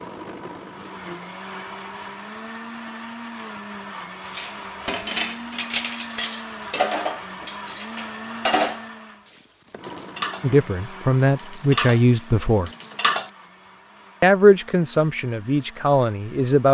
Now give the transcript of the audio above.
Different from that which I used before. The average consumption of each colony is about